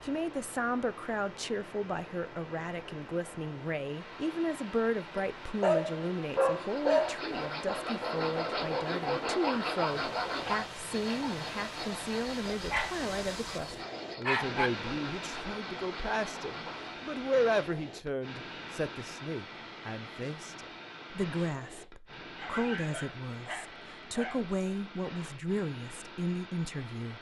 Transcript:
She made the somber crowd cheerful by her erratic and glistening ray, even as a bird of bright plumage illuminates a whole tree of dusky foliage by darting to and fro, half seen and half concealed amid the twilight of the cluster. Little Boy Blue, he tried to go past him, but wherever he turned, sat the snake and faced him. The grasp, cold as it was, took away what was dreariest in the interview.